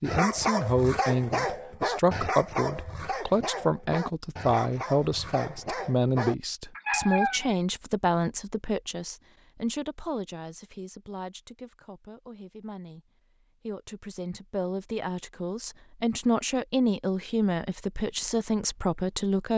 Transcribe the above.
The unseen hose angled, struck upward, clutched from ankle to thigh, held us fast, man and beast. Small change for the balance of the purchase, and should apologize if he is obliged to give copper or heavy money. He ought to present a bill of the articles, and not show any ill humour if the purchaser thinks proper to look